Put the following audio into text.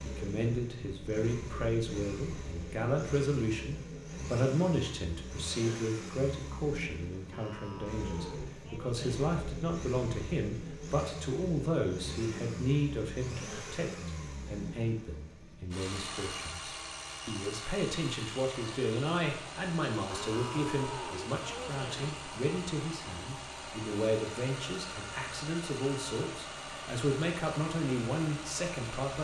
He commended his very praiseworthy and gallant resolution, but admonished him to proceed with greater caution in encountering dangers, because his life did not belong to him, but to all those who had need of him to protect and aid them in their misfortunes. He was pay attention to what he was doing, and I and my master would give him as much granting ready to his hand in the way of adventures and accidents of all sorts as would make up not only 1/2 part,